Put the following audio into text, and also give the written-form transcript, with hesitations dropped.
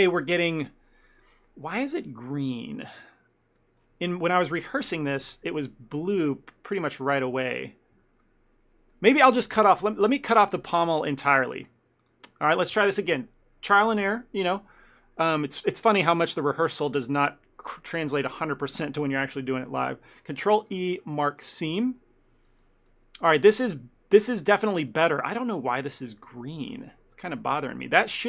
We're getting, why is it green? When I was rehearsing this, it was blue pretty much right away. Maybe I'll just cut off, let me cut off the pommel entirely. All right, let's try this again. Trial and error, you know. It's funny how much the rehearsal does not translate 100% to when you're actually doing it live. Control E, mark seam. All right, this is definitely better. I don't know why this is green. It's kind of bothering me. That should